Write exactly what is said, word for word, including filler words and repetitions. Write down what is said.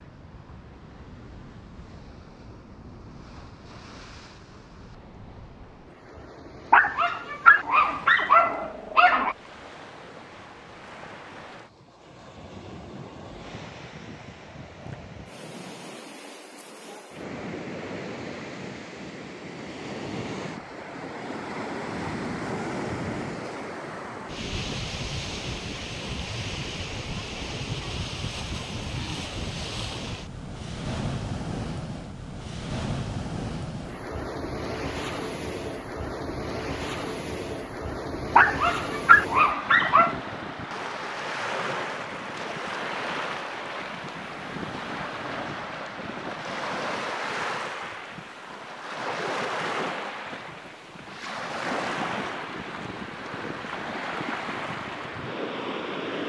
(no speech)